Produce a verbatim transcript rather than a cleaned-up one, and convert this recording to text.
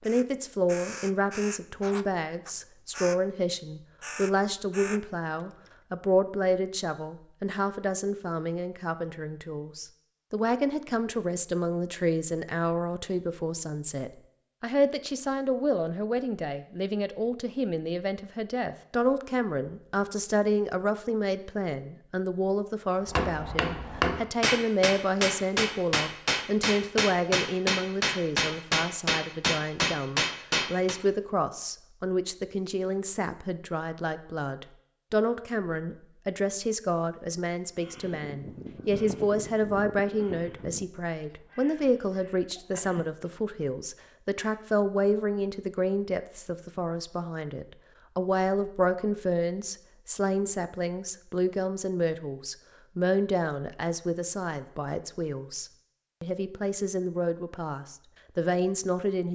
Beneath its floor, in wrappings of torn bags, straw and hessian, were lashed a wooden plough, a broad-bladed shovel, and half a dozen farming and carpentering tools. The wagon had come to rest among the trees an hour or two before sunset. I heard that she signed a will on her wedding day, leaving it all to him in the event of her death. Donald Cameron, after studying a roughly made plan and the wall of the forest about him, had taken the mare by her sandy forelock and turned the wagon in among the trees on the far side of a giant gum, blazed with a cross, on which the congealing sap had dried like blood. Donald Cameron addressed his God as man speaks to man, yet his voice had a vibrating note as he prayed. When the vehicle had reached the summit of the foothills, the track fell wavering into the green depths of the forest behind it, a wail of broken ferns, slain saplings, blue gums and myrtles, mown down as with a scythe by its wheels. Heavy places in the road were passed, the veins knotted in